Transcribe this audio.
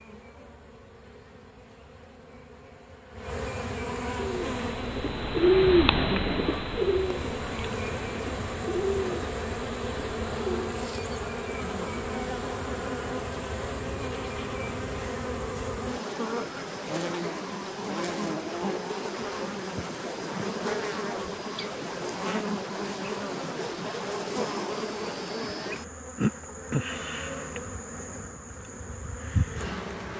(no speech)